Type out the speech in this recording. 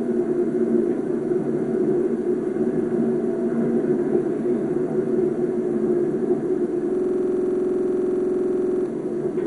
(no speech)